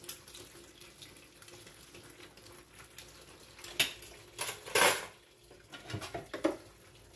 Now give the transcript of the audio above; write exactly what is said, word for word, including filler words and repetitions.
(no speech)